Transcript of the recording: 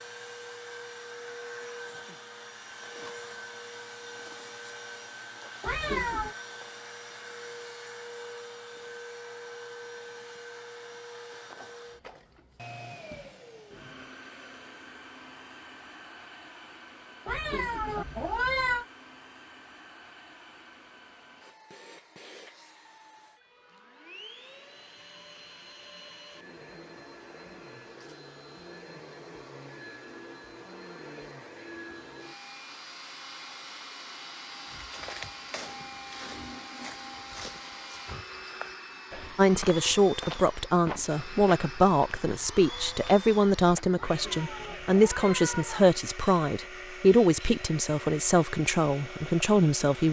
To give a short, abrupt answer, more like a bark than a speech, to everyone that asked him a question, and this consciousness hurt his pride. He had always piqued himself on his self-control, and controlled himself he